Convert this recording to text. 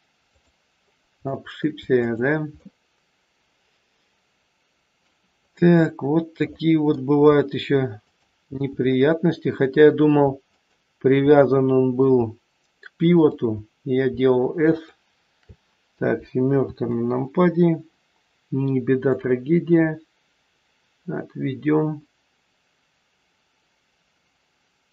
Обшибся, да? Так, вот такие вот бывают еще неприятности. Хотя я думал, привязан он был к пивоту. Я делал S. Так, 7 на нампаде. Не беда, трагедия. Отведем.